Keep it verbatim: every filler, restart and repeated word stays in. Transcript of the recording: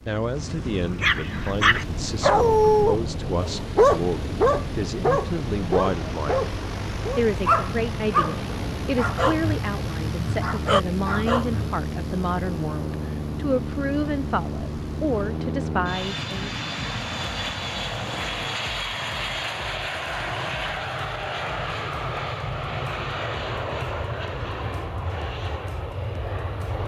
Now, as to the end that Pliny and Cicero proposed to us in the law, it is infinitely wide of mine. There is a great idea. It is clearly outlined and set before the mind and heart of the modern world, to approve and follow, or to despise and